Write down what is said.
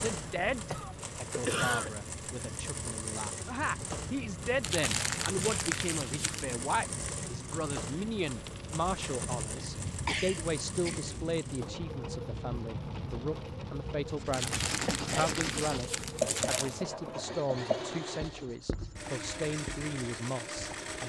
Dead? Echoed Barbara with a chuckling laugh. Aha! He's dead then, and once became of his fair wife, his brother's minion. Martial honours. The gateway still displayed the achievements of the family, the Rook and the Fatal Branch. Proudly granite had resisted the storms of 2 centuries, though stained green with moss,